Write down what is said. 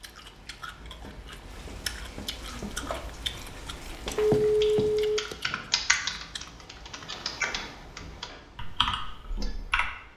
(no speech)